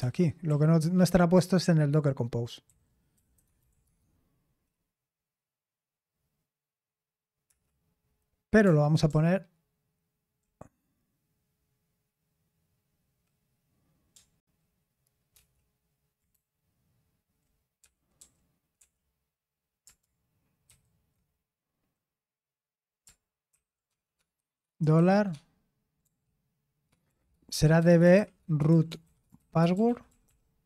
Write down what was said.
Está aquí. Lo que no estará puesto es en el Docker Compose. Pero lo vamos a poner $, será db root password